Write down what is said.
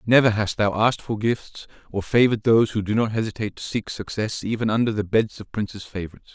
Never hast thou asked for gifts, or favoured those who do not hesitate to seek success even under the beds of princes' favourites.